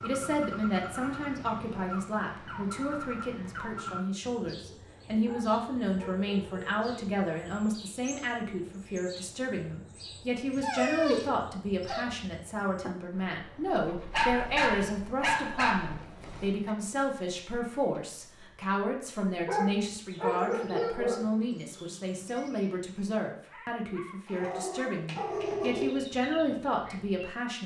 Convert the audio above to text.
It is said that Manette sometimes occupied his lap, with 2 or 3 kittens perched on his shoulders, and he was often known to remain for an hour together in almost the same attitude for fear of disturbing them. Yet he was generally thought to be a passionate, sour-tempered man. No, their errors are thrust upon them. They become selfish perforce, cowards from their tenacious regard for that personal neatness which they so labor to preserve, attitude for fear of disturbing them. Yet he was generally thought to be a passionate,